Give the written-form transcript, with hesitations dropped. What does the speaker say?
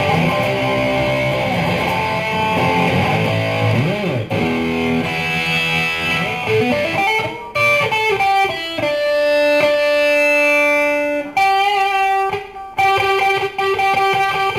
(no speech)